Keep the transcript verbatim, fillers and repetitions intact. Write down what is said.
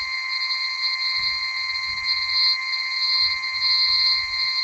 (no speech)